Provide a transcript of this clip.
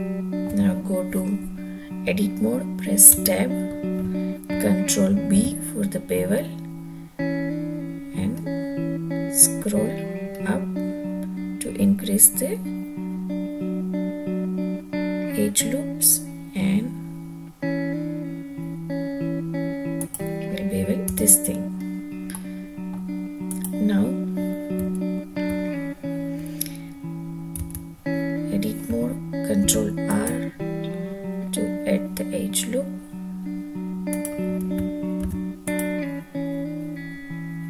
Now go to edit mode, press tab, Ctrl B for the bevel and scroll up to increase the edge loops and bevel this thing. Now edit mode, Ctrl R to add the edge loop.